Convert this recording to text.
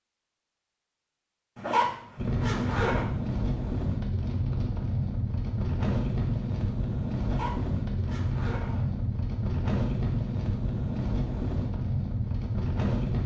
(no speech)